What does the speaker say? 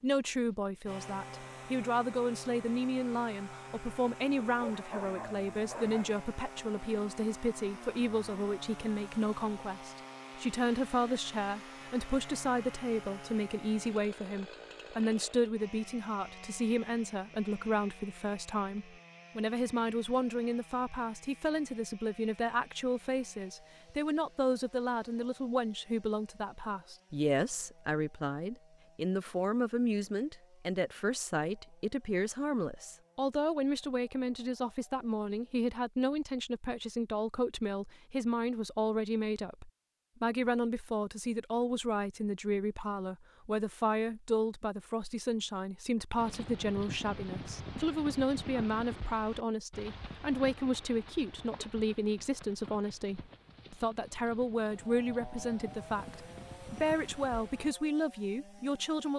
No true boy feels that. He would rather go and slay the Nemean lion or perform any round of heroic labours than endure perpetual appeals to his pity for evils over which he can make no conquest. She turned her father's chair and pushed aside the table to make an easy way for him, and then stood with a beating heart to see him enter and look around for the first time. Whenever his mind was wandering in the far past, he fell into this oblivion of their actual faces. They were not those of the lad and the little wench who belonged to that past. Yes, I replied, in the form of amusement, and at first sight it appears harmless. Although when Mr. Wakeham entered his office that morning he had had no intention of purchasing Dorlcote Mill, his mind was already made up. Maggie ran on before to see that all was right in the dreary parlour, where the fire, dulled by the frosty sunshine, seemed part of the general shabbiness. Gulliver was known to be a man of proud honesty, and Wakeham was too acute not to believe in the existence of honesty. He thought that terrible word really represented the fact. Bear it well, because we love you. Your children will